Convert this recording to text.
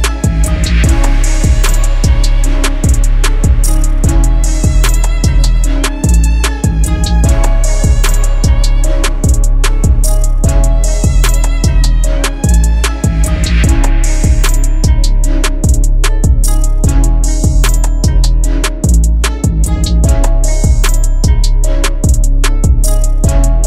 (no speech)